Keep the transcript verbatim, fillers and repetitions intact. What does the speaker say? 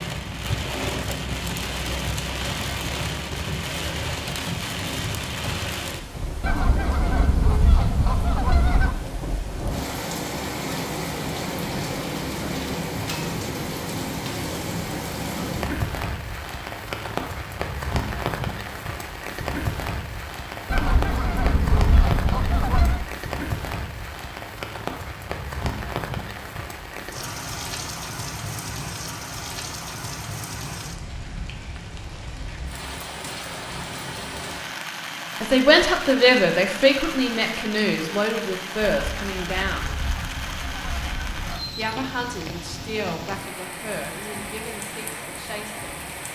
As they went up the river, they frequently met canoes loaded with furs coming down. Yapa hunted and steal back of the herd and then giving sticks to chase them.